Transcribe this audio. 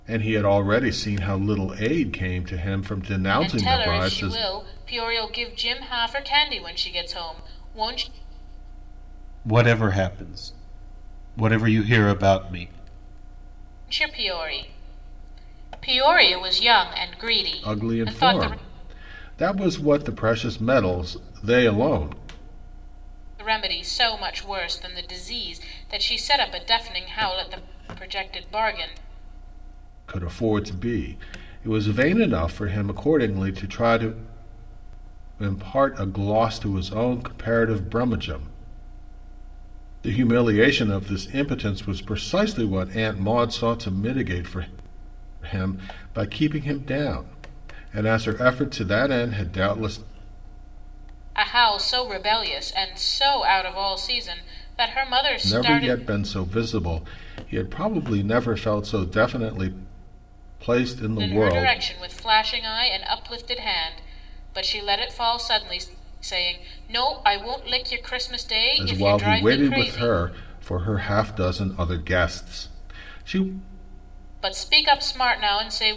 And he had already seen how little aid came to him from denouncing the bribes. And tell her if she will, Peory'll give Jim half her candy when she gets home, won't you? Whatever happens, whatever you hear about me. Sure, Peory. Peoria was young and greedy. Ugly and form. That was what the precious metals, they alone. The remedy so much worse than the disease that she set up a deafening howl at the projected bargain. Could afford to be. It was vain enough for him accordingly to try to impart a gloss to his own comparative brummagem. The humiliation of this impotence was precisely what Aunt Maud sought to mitigate for him by keeping him down, and as her effort to that end had doubtless a howl so rebellious and so out of all season that her mother never yet been so visible, he had probably never felt so definitely placed in the world. In her direction with flashing eye and uplifted hand, but she let it fall suddenly, saying, "No, I won't lick your Christmas Day if you drive me crazy." As while he waited with her for her half-dozen other guests. But speak up smart now and say